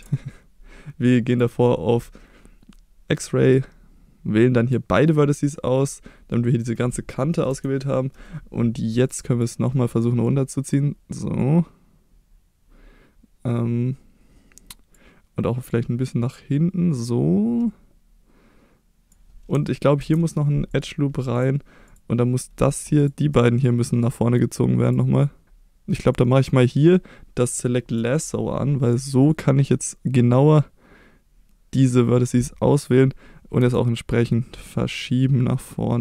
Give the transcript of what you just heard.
Wir gehen davor auf X-Ray, wählen dann hier beide Vertices aus, damit wir hier diese ganze Kante ausgewählt haben. Und jetzt können wir es nochmal versuchen runterzuziehen. So. Und auch vielleicht ein bisschen nach hinten. So. Und ich glaube, hier muss noch ein Edge Loop rein. Und dann muss das hier, die beiden hier müssen nach vorne gezogen werden nochmal. Ich glaube, da mache ich mal hier das Select Lasso an, weil so kann ich jetzt genauer diese Vertices auswählen und jetzt auch entsprechend verschieben nach vorne.